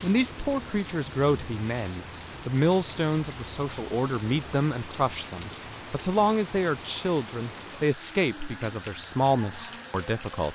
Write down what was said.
When these poor creatures grow to be men, the millstones of the social order meet them and crush them. But so long as they are children, they escape because of their smallness or difficulty.